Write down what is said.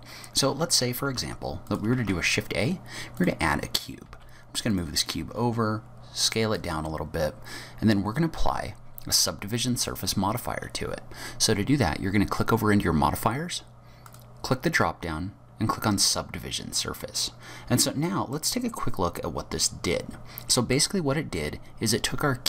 So let's say, for example, that we were to do a Shift A, we were to add a cube. I'm just going to move this cube over, scale it down a little bit, and then we're going to apply a subdivision surface modifier to it. So to do that, you're going to click over into your modifiers, click the drop down, and click on subdivision surface. And so now let's take a quick look at what this did. So basically what it did is it took our